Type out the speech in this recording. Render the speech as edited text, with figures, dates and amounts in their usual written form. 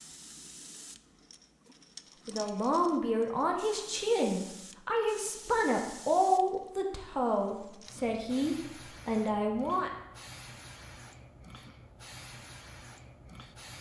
with a long beard on his chin. "I have spun up all the tow," said he, "and I want